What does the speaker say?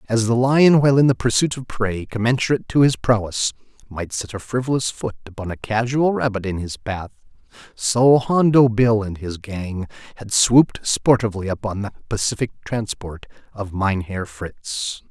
as the lion, while in the pursuit of prey commensurate to his prowess, might set a frivolous foot upon a casual rabbit in his path, so Hondo Bill and his gang had swooped sportively upon the Pacific transport of Mynheer Fritz.